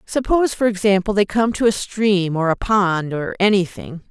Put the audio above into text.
Suppose, for example, they come to a stream or a pond or anything,